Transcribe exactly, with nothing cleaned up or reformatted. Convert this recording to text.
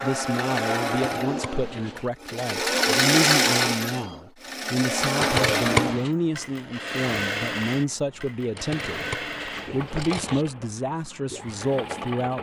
This matter will be at once put in a correct light. The movement made now, when the South had been erroneously informed that none such would be attempted, would produce most disastrous results throughout